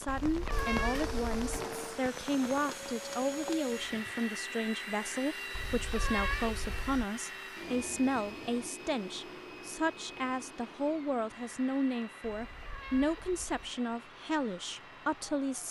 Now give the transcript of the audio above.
Sudden, and all at once, there came wafted over the ocean from the strange vessel, which was now close upon us, a smell, a stench, such as the whole world has no name for, no conception of, hellish, utterly